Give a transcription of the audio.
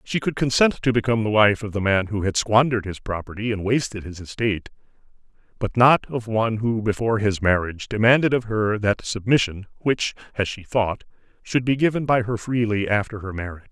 She could consent to become the wife of the man who had squandered his property and wasted his estate, but not of one who, before his marriage, demanded of her that submission which, as she thought, should be given by her freely after her marriage.